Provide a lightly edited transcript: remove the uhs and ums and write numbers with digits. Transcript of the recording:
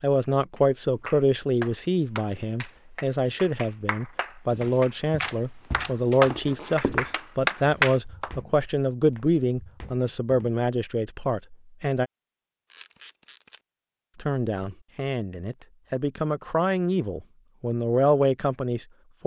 I was not quite so courteously received by him as I should have been by the Lord Chancellor or the Lord Chief Justice, but that was a question of good breeding on the suburban magistrate's part, and I turned down hand in it had become a crying evil when the railway company's